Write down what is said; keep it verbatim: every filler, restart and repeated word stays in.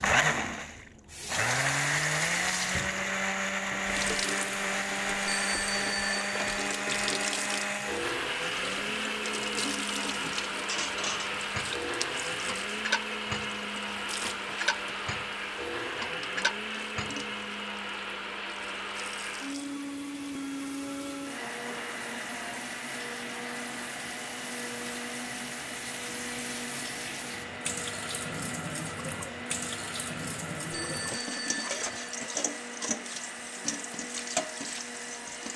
(no speech)